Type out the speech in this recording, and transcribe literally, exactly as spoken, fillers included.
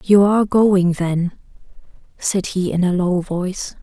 "You are going then," said he in a low voice.